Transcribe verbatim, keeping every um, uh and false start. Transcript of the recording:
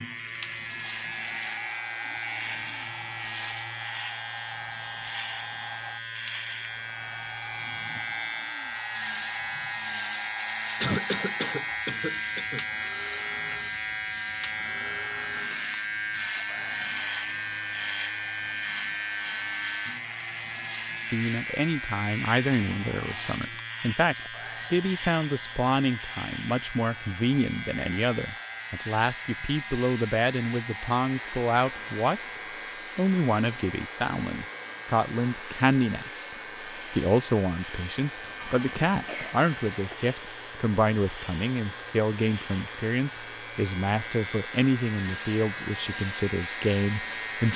At any time, either in winter or summer. In fact, Gibby found the spawning time much more convenient than any other. At last you peep below the bed and with the tongs pull out what? Only one of Gibby's salmon, Cortland Candiness. He also wants patience, but the cat, armed with this gift, combined with cunning and skill gained from experience, is master for anything in the field which she considers game, and